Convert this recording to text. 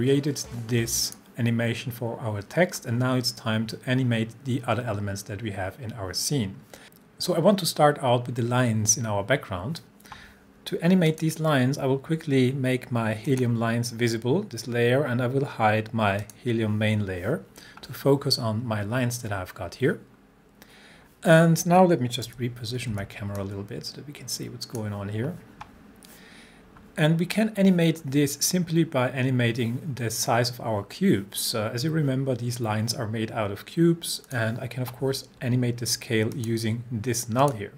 Created this animation for our text, and now it's time to animate the other elements that we have in our scene. So I want to start out with the lines in our background. To animate these lines, I will quickly make my helium lines visible, this layer, and I will hide my helium main layer to focus on my lines that I've got here. And now let me just reposition my camera a little bit so that we can see what's going on here. And we can animate this simply by animating the size of our cubes. As you remember, these lines are made out of cubes, and I can of course animate the scale using this null here.